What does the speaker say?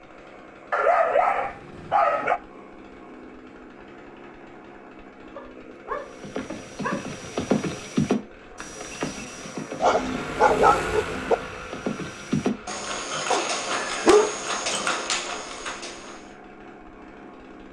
(no speech)